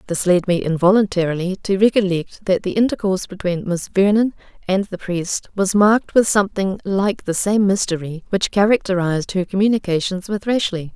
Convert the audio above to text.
This led me involuntarily to recollect that the intercourse between Miss Vernon and the priest was marked with something like the same mystery which characterized her communications with Rashleigh.